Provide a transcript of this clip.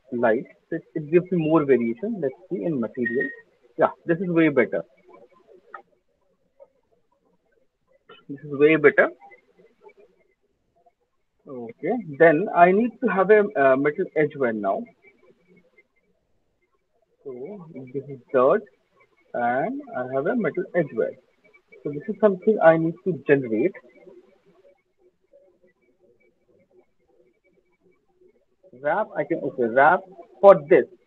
light. It gives me more variation. Let's see in material. Yeah, this is way better. This is way better. Okay, then I need to have a metal edge band now. So this is dirt, and I have a metal edge band. So this is something I need to generate. Wrap, I can, okay, wrap for this.